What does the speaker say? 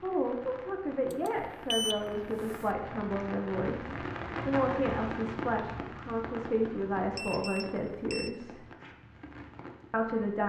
Oh, don't talk of it yet, said Rose with a slight tremble in her voice. And looking at Elsie's flushed, conscious face with eyes full of unfed tears. Out to the